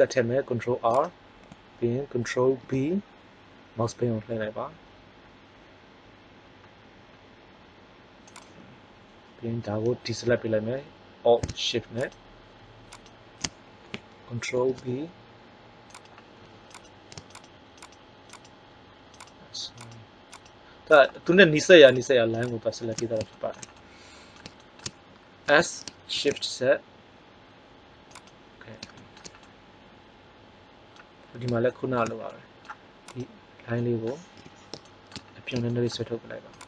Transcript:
ဆက်ထည့်မယ် control R ပြီးရင် control B mouse pane ကိုလှည့်လိုက်ပါပြီးရင်ဒါကို deselect ပေးလိုက်မယ် alt shift နဲ့ control Bဒါသူနဲ့နီးစက်ရ line ကို select ပေးတာဖြစ်ပါတယ် S shift set okay ဒီမှာလည်းခုနလိုပါပဲဒီ line လေးကိုအပြုံးနဲ့ဆွဲထုတ်ပလိုက်ပါ